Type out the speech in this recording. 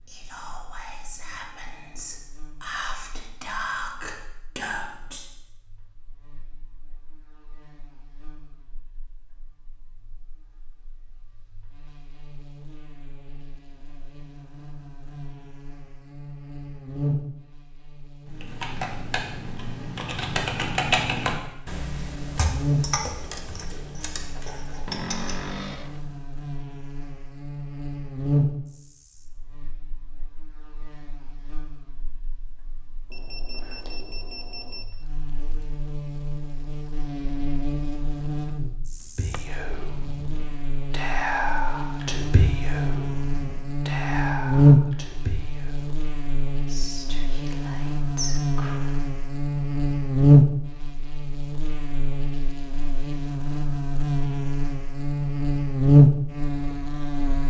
It always happens after dark. Don't.